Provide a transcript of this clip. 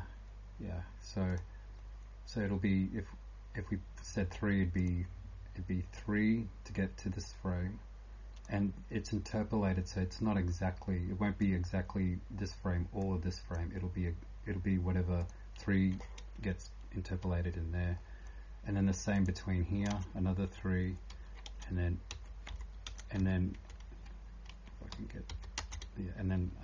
Yeah, so it'll be, if we said 3, it'd be 3 to get to this frame, and it's interpolated, so it's not exactly, it won't be exactly this frame or this frame. It'll be whatever 3 gets interpolated in there, and then the same between here, another 3, and then if I can get, yeah, and then